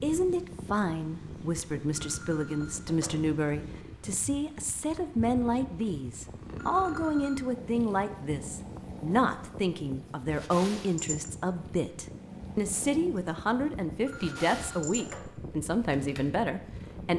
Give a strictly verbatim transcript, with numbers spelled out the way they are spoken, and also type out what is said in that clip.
Isn't it fine, whispered Mister Spillikins to Mister Newberry, to see a set of men like these, all going into a thing like this, not thinking of their own interests a bit. In a city with one hundred fifty deaths a week, and sometimes even better,